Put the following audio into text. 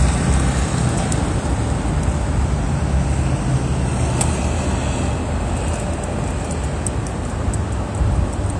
(no speech)